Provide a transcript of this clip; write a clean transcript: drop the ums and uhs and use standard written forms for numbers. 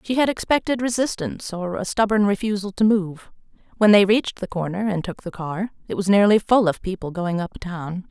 She had expected resistance or a stubborn refusal to move. When they reached the corner and took the car, it was nearly full of people going uptown.